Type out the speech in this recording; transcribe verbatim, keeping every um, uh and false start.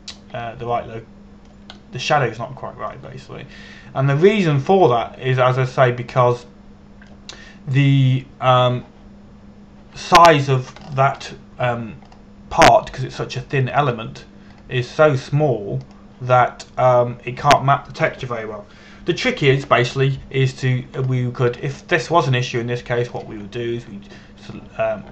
uh, the right look. The shadow's not quite right, basically, and the reason for that is, as I say, because the um, size of that um, part, because it's such a thin element, is so small that um, it can't map the texture very well. The trick is basically is to we could, if this was an issue in this case, what we would do is we um,